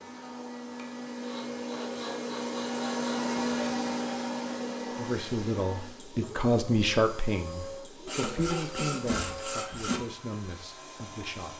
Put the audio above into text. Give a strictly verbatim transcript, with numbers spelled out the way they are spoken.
Ever so little, it caused me sharp pain. So feel any pain then after your first numbness of the shock.